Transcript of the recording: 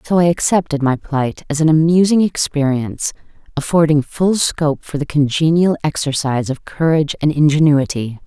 so I accepted my plight as an amusing experience, affording full scope for the congenial exercise of courage and ingenuity.